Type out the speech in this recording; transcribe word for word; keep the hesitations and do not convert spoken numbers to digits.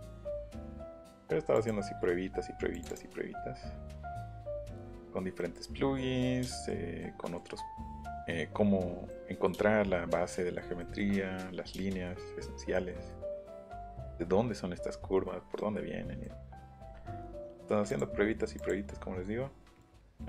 Pero he estado haciendo así pruebitas y pruebitas y pruebitas con diferentes plugins, eh, con otros, eh, cómo encontrar la base de la geometría, las líneas esenciales, de dónde son estas curvas, por dónde vienen. Estoy haciendo pruebitas y pruebitas, como les digo.